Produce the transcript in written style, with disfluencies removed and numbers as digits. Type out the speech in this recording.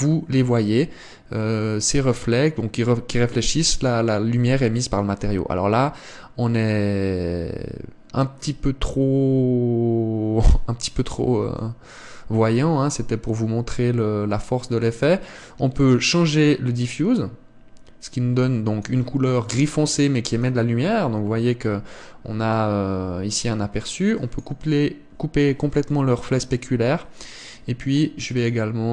vous les voyez, ces reflets donc qui réfléchissent la lumière émise par le matériau. Alors là, on est un petit peu trop voyant, hein, c'était pour vous montrer la force de l'effet. On peut changer le diffuse, ce qui nous donne donc une couleur gris foncé mais qui émet de la lumière. Donc vous voyez que on a ici un aperçu. On peut couper complètement le reflet spéculaire. Et puis je vais également